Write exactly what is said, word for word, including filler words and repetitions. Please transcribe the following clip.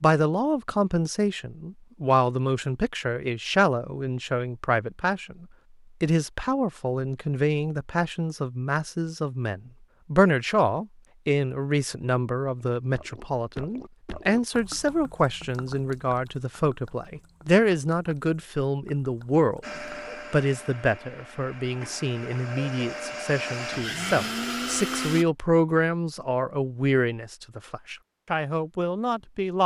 By the law of compensation, while the motion picture is shallow in showing private passion, it is powerful in conveying the passions of masses of men. Bernard Shaw, in a recent number of the Metropolitan, answered several questions in regard to the photoplay. There is not a good film in the world, but is the better for being seen in immediate succession to itself. Six reel programs are a weariness to the flesh. I hope will not be lost.